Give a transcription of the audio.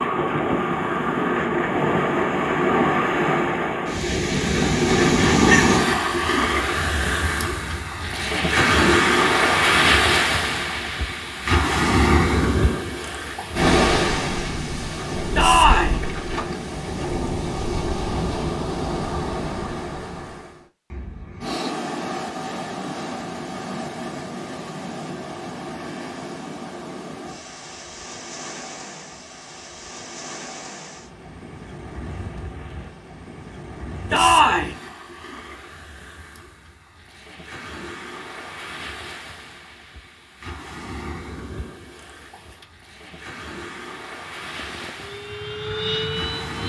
(no speech)